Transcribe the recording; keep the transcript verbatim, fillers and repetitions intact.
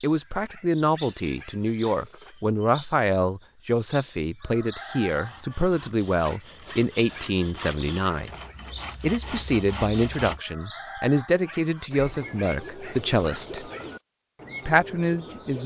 It was practically a novelty to New York when Raphael Josephi played it here superlatively well in eighteen seventy-nine. It is preceded by an introduction and is dedicated to Josef Merk, the cellist. Patronage is